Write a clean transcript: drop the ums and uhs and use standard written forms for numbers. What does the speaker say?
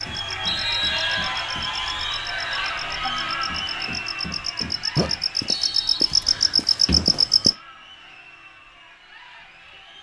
(no speech)